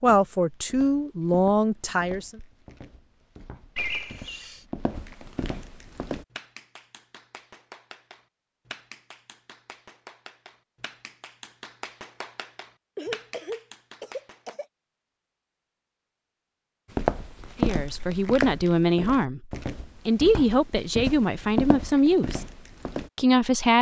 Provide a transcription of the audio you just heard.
Well, for 2 long, tiresome... fears, for he would not do him any harm. Indeed, he hoped that Jegu might find him of some use. Taking off his hat